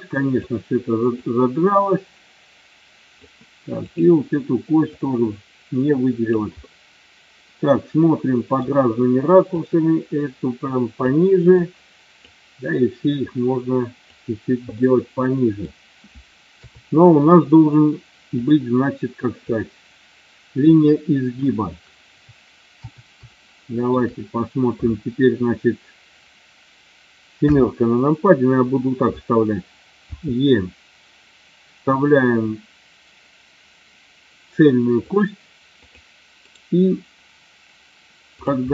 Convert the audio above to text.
Конечно, все это задралось. Так, и вот эту кость тоже не выделилась. Так, смотрим под разными ракурсами. Эту прям пониже. Да, и все их можно чуть-чуть сделать пониже. Но у нас должен быть, значит, как сказать, линия изгиба. Давайте посмотрим теперь, значит, семерка на нампаде. Я буду так вставлять. Е. Вставляем цельную кость. И когда